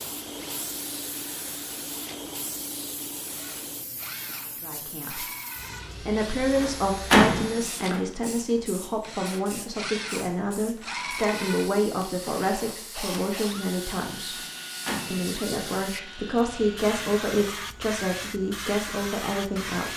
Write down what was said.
An appearance of flightiness and his tendency to hop from one subject to another stand in the way of the thoracic promotion many times. Because he gets over it just as he gets over everything else.